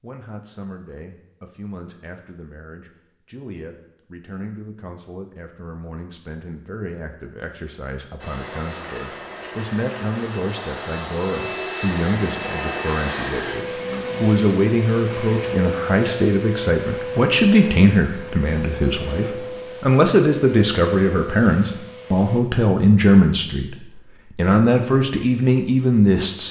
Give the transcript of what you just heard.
One hot summer day, a few months after the marriage, Juliet, returning to the consulate after a morning spent in very active exercise upon a constable, was met on the doorstep by Dora, the youngest of the Florencia, who was awaiting her approach in a high state of excitement. "What should detain her?" demanded his wife. "Unless it is the discovery of her parents." "Small hotel in German Street, and on that first evening even this